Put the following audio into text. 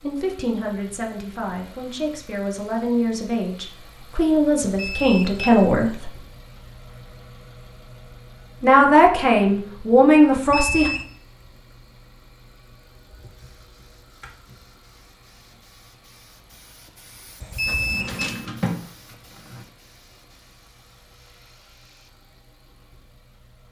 In 1575, when Shakespeare was 11 years of age, Queen Elizabeth came to Kenilworth. Now there came, warming the frosty...